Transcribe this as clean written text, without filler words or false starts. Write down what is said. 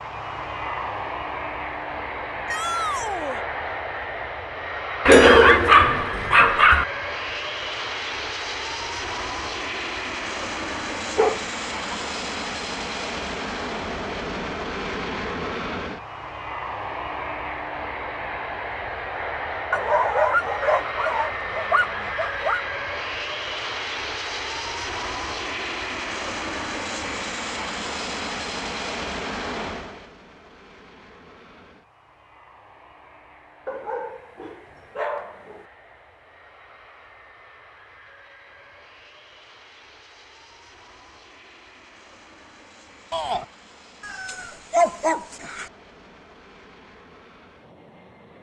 Oh!